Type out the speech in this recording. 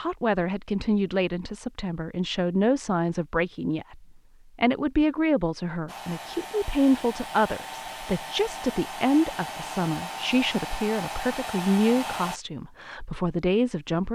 Hot weather had continued late into September and showed no signs of breaking yet, and it would be agreeable to her and acutely painful to others that just at the end of the summer she should appear in a perfectly new costume before the days of jumper